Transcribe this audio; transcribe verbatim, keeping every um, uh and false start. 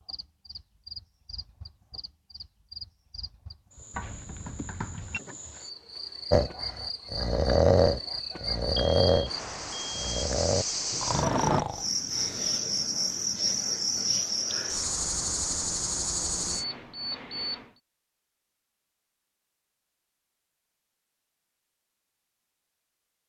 (no speech)